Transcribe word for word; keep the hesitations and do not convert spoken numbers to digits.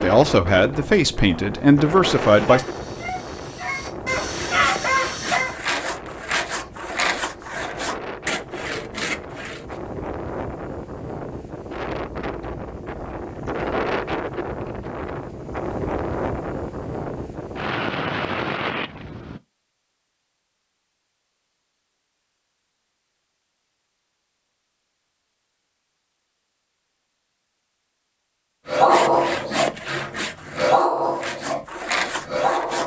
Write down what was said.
They also had the face painted and diversified by